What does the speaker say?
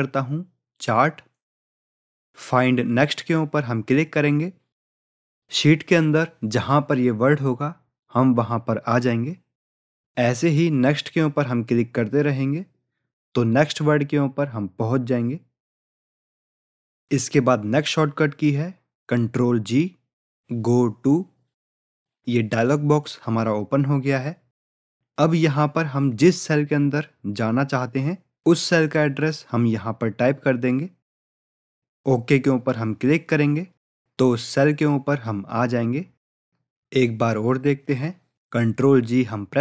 करता हूँ chart, find next के ऊपर हम क्लिक करेंगे। शीट के अंदर जहाँ पर ये वर्ड होगा हम वहाँ पर आ जाएंगे। ऐसे ही नेक्स्ट के ऊपर हम क्लिक करते रहेंगे तो नेक्स्ट वर्ड के ऊपर हम पहुँच जाएंगे। इसके बाद नेक्स्ट शॉर्टकट की है Ctrl+G, गो टू। ये डायलॉग बॉक्स हमारा ओपन हो गया है। अब यहाँ पर हम जिस सेल के अंदर जाना चाहते हैं उस सेल का एड्रेस हम यहाँ पर टाइप कर देंगे। ओके के ऊपर हम क्लिक करेंगे तो सेल के ऊपर हम आ जाएंगे। एक बार और देखते हैं, Ctrl+G हम